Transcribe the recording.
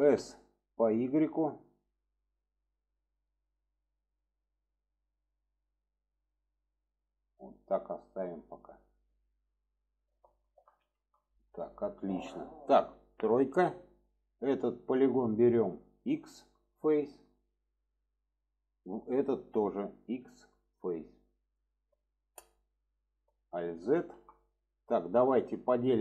S по Y. Вот так оставим пока. Так, отлично. Так, тройка. Этот полигон берем X face. Этот тоже X face. Alt Z. Так, давайте поделим.